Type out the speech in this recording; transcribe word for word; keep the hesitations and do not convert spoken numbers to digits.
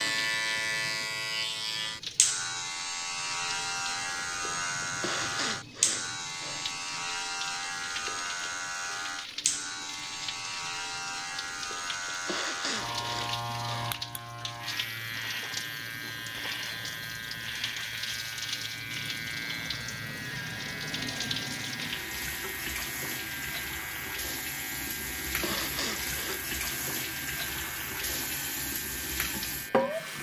(no speech)